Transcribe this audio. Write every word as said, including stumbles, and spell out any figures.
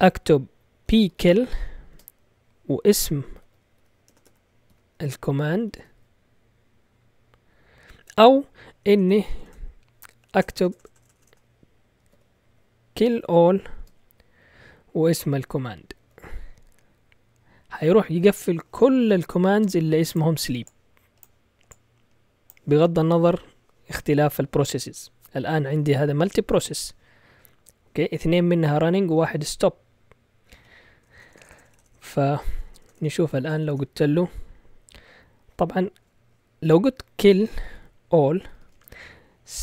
اكتب بيكل واسم الكوماند، او اني اكتب kill all واسم الكوماند. هيروح يقفل كل الكوماندز اللي اسمهم sleep بغض النظر اختلاف البروسيسز. الان عندي هذا ملتي بروسيس، اوكي، اثنين منها running وواحد stop. فنشوف الان لو قلت له، طبعا لو قلت kill all